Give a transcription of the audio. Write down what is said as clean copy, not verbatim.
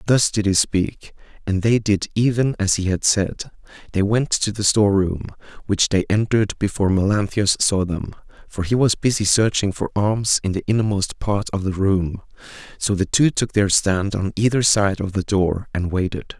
Thus did he speak, and they did even as he had said. They went to the storeroom, which they entered before Melanthius saw them, for he was busy searching for arms in the innermost part of the room. So the two took their stand on either side of the door and waited.